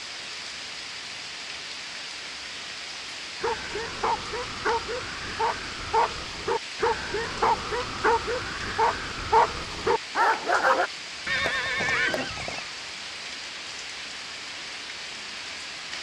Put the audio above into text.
(no speech)